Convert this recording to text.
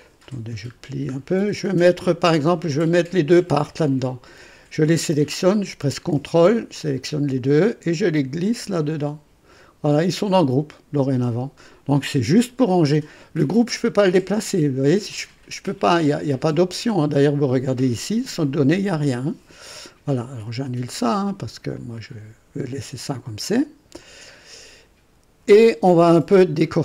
Attendez, je plie un peu. Je vais mettre, par exemple, les deux parts là-dedans. Je les sélectionne, je presse CTRL, je sélectionne les deux et je les glisse là-dedans. Voilà, ils sont dans le groupe, dorénavant. Donc c'est juste pour ranger. Le groupe, je ne peux pas le déplacer. Vous voyez, je peux pas, il n'y a pas d'option. Hein. D'ailleurs, vous regardez ici, sans données, il n'y a rien. Hein. Voilà, alors j'annule ça, hein, parce que moi, je veux laisser ça comme c'est. Et on va un peu décortiquer.